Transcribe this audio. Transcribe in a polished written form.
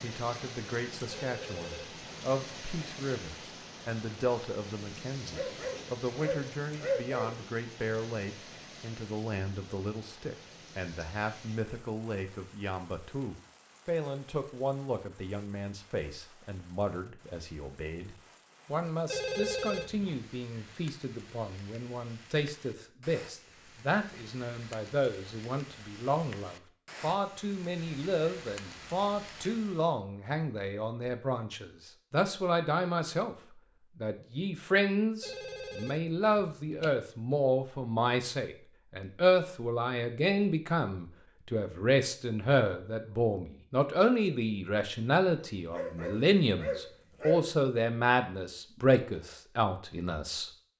He talked of the Great Saskatchewan, of Peace River, and the delta of the Mackenzie, of the winter journey beyond Great Bear Lake into the land of the Little Stick, and the half-mythical lake of Yambatoo. Phelan took one look at the young man's face and muttered as he obeyed, "One must discontinue being feasted upon when one tasteth best. That is known by those who want to be long-loved. Far too many live, and far too long hang they on their branches. Thus will I die myself, that ye friends may love the earth more for my sake, and earth will I again become, to have rest in her that bore me." Not only the rationality of millenniums, also their madness breaketh out in us.